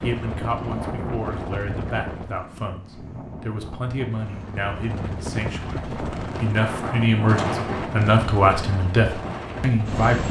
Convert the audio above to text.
He had been caught once before as Larry the Bat without funds. There was plenty of money now hidden in the sanctuary, enough for any emergency, enough to last him indefinitely.